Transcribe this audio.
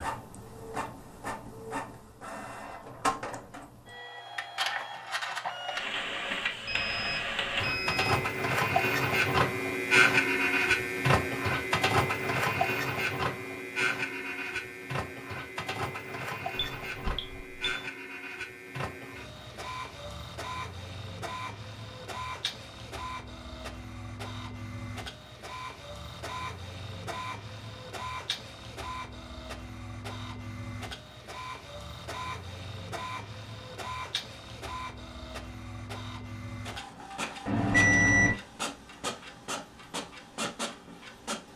(no speech)